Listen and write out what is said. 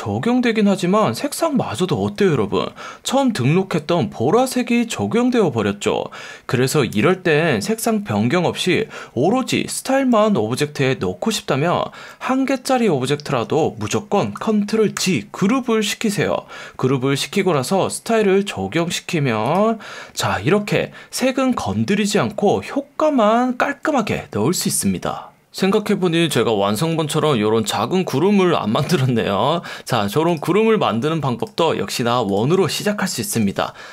적용되긴 하지만 색상마저도 어때요 여러분? 처음 등록했던 보라색이 적용되어 버렸죠. 그래서 이럴 땐 색상 변경 없이 오로지 스타일만 오브젝트에 넣고 싶다면 1개짜리 오브젝트라도 무조건 Ctrl G 그룹을 시키세요. 그룹을 시키고 나서 스타일을 적용시키면 자 이렇게 색은 건드리지 않고 효과만 깔끔하게 넣을 수 있습니다. 생각해보니 제가 완성본처럼 이런 작은 구름을 안 만들었네요. 자, 저런 구름을 만드는 방법도 역시나 원으로 시작할 수 있습니다.